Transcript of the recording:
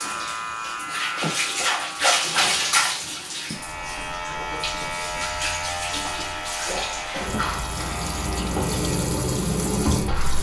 (no speech)